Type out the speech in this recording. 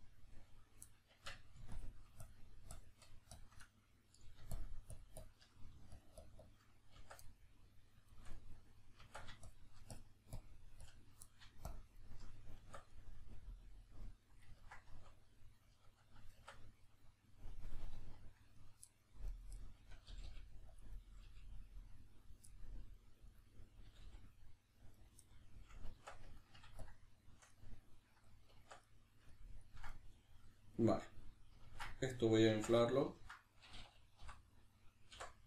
Vale, esto voy a inflarlo.